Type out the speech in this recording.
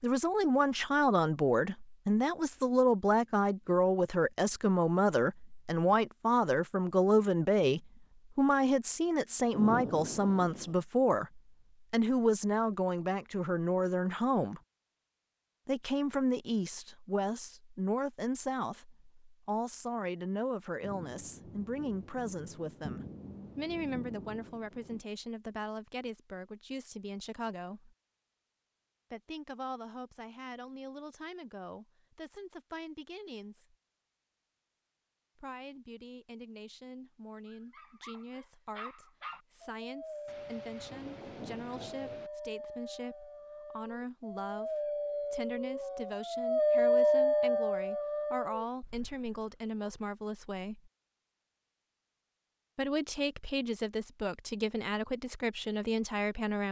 There was only one child on board, and that was the little black-eyed girl with her Eskimo mother and white father from Golovin Bay, whom I had seen at St. Michael some months before, and who was now going back to her northern home. They came from the east, west, north, and south, all sorry to know of her illness and bringing presents with them. Many remember the wonderful representation of the Battle of Gettysburg, which used to be in Chicago. But think of all the hopes I had only a little time ago, the sense of fine beginnings. Pride, beauty, indignation, mourning, genius, art, science, invention, generalship, statesmanship, honor, love, tenderness, devotion, heroism, and glory are all intermingled in a most marvelous way. But it would take pages of this book to give an adequate description of the entire panorama.